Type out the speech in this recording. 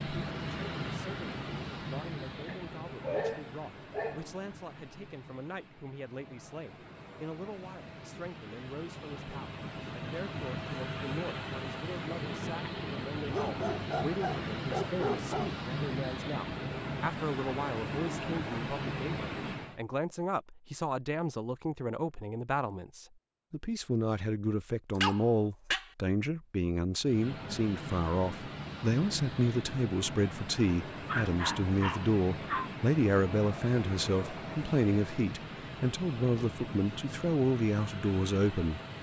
Certainly, drawing the golden goblet richly wrought, which Launcelot had taken from a knight whom he had lately slain. In a little while he strengthened and rose from his pallet, and fared forth towards the north, where his widowed mother sat in her lonely hall, waiting for him whose fame was sweet in every man's mouth. After a little while a voice came from above the gateway, and glancing up he saw a damsel looking through an opening in the battlements. The peaceful night had a good effect on them all. Danger, being unseen, seemed far off. They all sat near the table spread for tea. Adam stood near the door. Lady Arabella fanned herself, complaining of heat, and told one of the footmen to throw all the outer doors open.